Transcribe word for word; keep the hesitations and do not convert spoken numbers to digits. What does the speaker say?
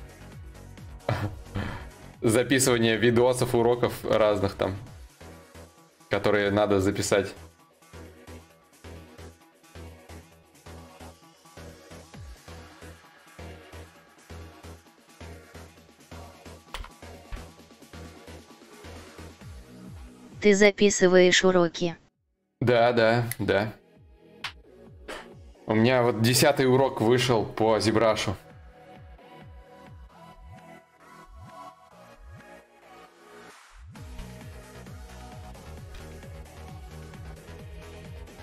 Записывание видосов, уроков разных там, которые надо записать. Ты записываешь уроки? Да, да, да. У меня вот десятый урок вышел по ZBrush.